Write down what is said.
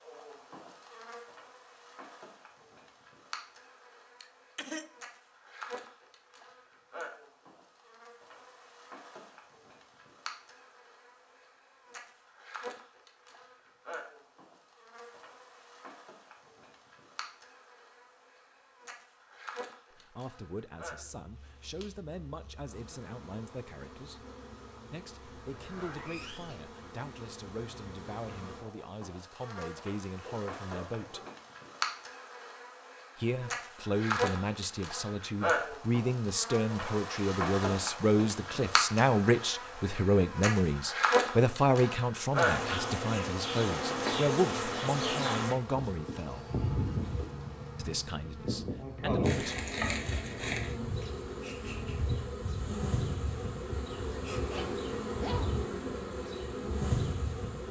Afterward, as his son, shows the men much as Ibsen outlines their characters. Next, they kindled a great fire, doubtless to roast and devour him before the eyes of his comrades gazing in horror from their boat. Here, clothed in the majesty of solitude, breathing the stern poetry of the wilderness, rose the cliffs, now rich with heroic memories, where the fiery Count Frontenac cast defiance at his foes, where Wolfe, Montcalm, and Montgomery fell. To this kindness, and a moment.